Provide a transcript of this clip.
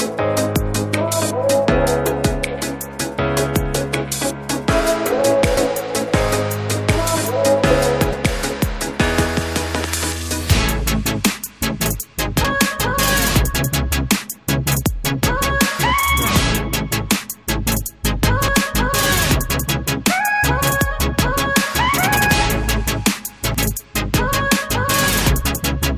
(no speech)